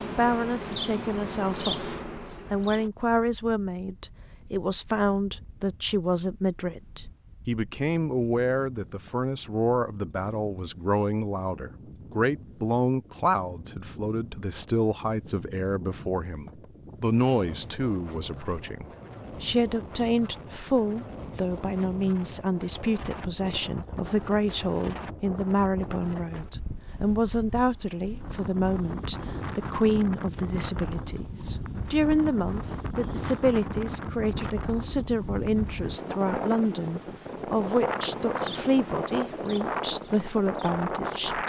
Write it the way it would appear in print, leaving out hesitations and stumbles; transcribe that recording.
The Baroness had taken herself off, and when inquiries were made, it was found that she was at Madrid. He became aware that the furnace roar of the battle was growing louder. Great blown clouds had floated to the still heights of air before him. The noise, too, was approaching. She had obtained full, though by no means undisputed, possession of the great hall in the Marylebone Road, and was undoubtedly, for the moment, the queen of the Disabilities. During the month, the Disabilities created a considerable interest throughout London, of which Dr. Fleabody reaped the full advantage.